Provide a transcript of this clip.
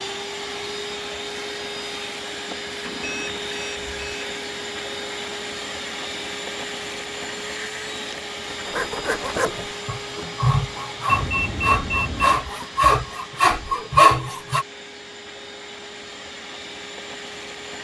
(no speech)